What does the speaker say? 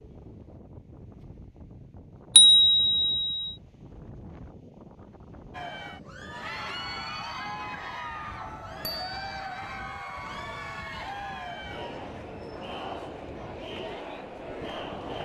(no speech)